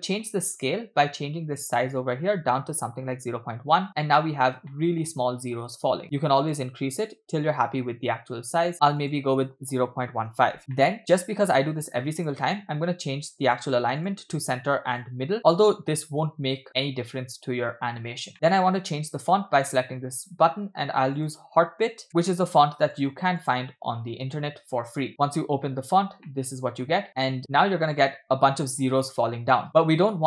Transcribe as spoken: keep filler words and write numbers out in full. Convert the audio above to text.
change the scale by changing this size over here down to something like zero point one, and now we have really small zeros falling. You can always increase it till you're happy with the actual size. I'll maybe go with zero point one five. Then, just because I do this every single time, I'm going to change the actual alignment to center and middle, although this won't make any difference to your animation. Then I want to change the font by selecting this button, and I'll use Heartbit, which is a font that you can find on the internet for free. Once you open the font, this is what you get, and now you're going to get a bunch of zeros falling down. But we don't want